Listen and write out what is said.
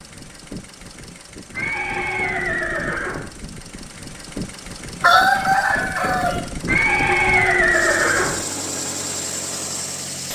(no speech)